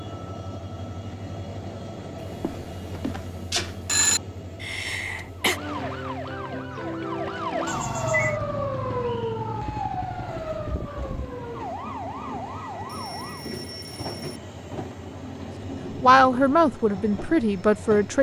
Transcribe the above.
While her mouth would have been pretty but for a